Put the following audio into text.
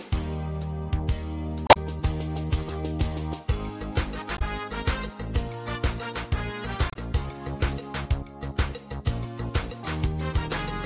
(no speech)